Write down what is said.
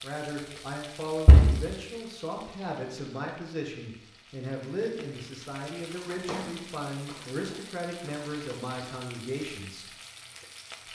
Rather, I am following the conventional soft habits of my position and have lived in the society of the rich, refined, aristocratic members of my congregations.